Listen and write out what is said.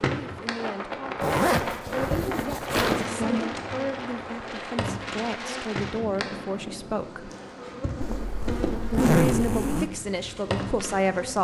in the end conquered. Hurriedly walked defensive glance toward the door before she spoke. The most reasonable vixenish little puss I ever saw.